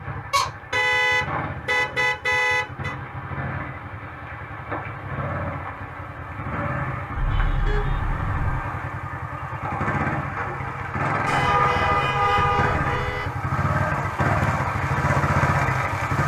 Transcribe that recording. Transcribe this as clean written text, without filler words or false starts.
(no speech)